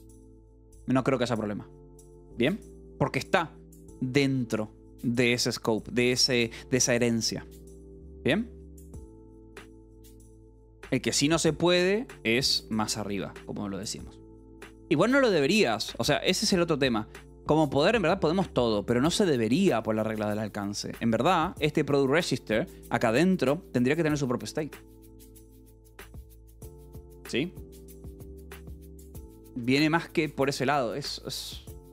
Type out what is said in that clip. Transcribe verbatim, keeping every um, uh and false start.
No creo que sea problema. ¿Bien? Porque está dentro de ese scope, de, ese, de esa herencia. ¿Bien? El que sí no se puede es más arriba, como lo decimos. Igual no lo deberías. O sea, ese es el otro tema. Como poder, en verdad, podemos todo, pero no se debería por la regla del alcance. En verdad, este Product Register, acá adentro, tendría que tener su propio state. ¿Sí? Viene más que por ese lado. Es... es